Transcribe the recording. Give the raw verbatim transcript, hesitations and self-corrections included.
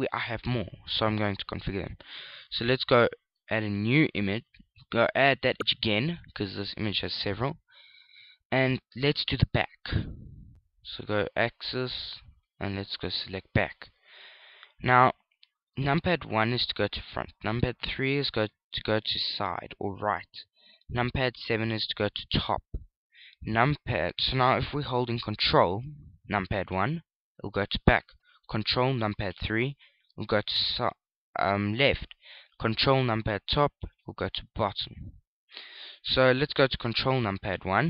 I have more, so I'm going to configure them. So let's go add a new image, go add that image again, because this image has several, and let's do the back. So go axis, and let's go select back. Now numpad one is to go to front, numpad three is go to go to side or right, numpad seven is to go to top, numpad, so now if we're holding control numpad one, it'll go to back, control numpad three will go to so, um, left, control numpad top will go to bottom. So let's go to control numpad one,